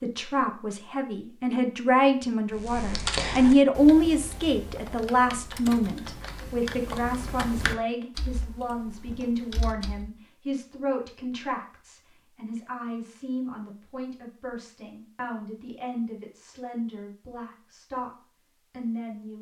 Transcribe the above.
The trap was heavy and had dragged him underwater, and he had only escaped at the last moment. With the grasp on his leg, his lungs begin to warn him, his throat contracts, and his eyes seem on the point of bursting. Found at the end of its slender black stalk, and then you